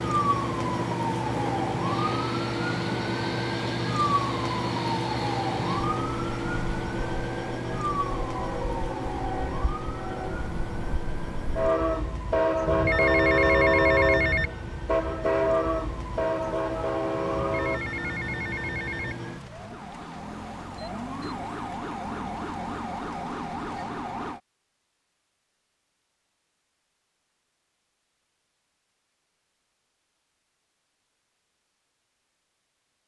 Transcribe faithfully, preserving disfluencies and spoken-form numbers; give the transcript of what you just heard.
(no speech)